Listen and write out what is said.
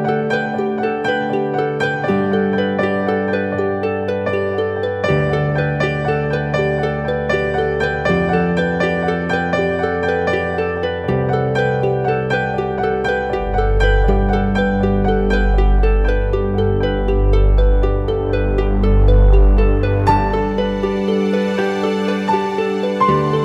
(no speech)